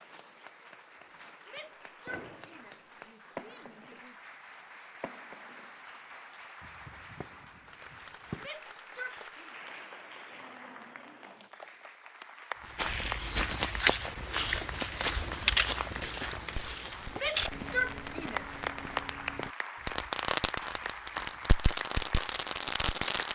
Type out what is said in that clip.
Mr. Peanut, you seem to be... Mr. Peanut. Mr. Peanut.